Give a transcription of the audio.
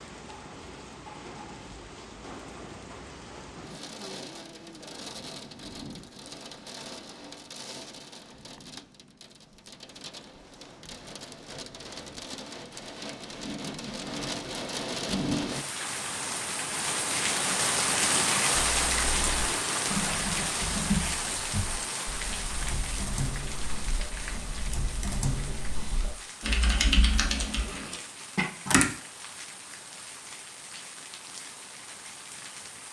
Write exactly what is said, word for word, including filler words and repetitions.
(no speech)